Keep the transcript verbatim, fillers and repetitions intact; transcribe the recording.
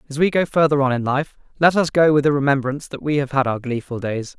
As we go further on in life, let us go with the remembrance that we have had our gleeful days,